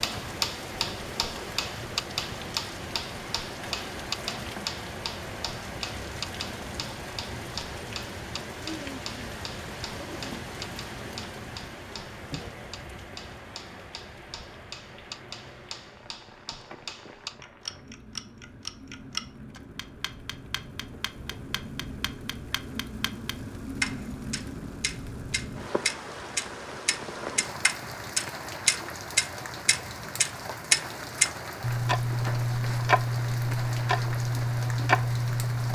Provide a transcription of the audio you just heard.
(no speech)